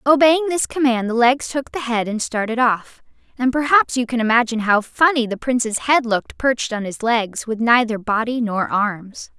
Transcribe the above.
Obeying this command, the legs took the head and started off. And perhaps you can imagine how funny the prince's head looked perched on his legs with neither body nor arms.